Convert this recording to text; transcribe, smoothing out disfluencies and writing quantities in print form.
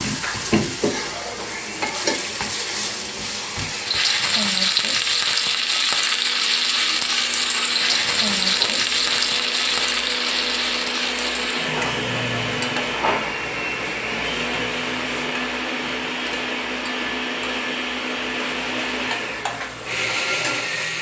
(no speech)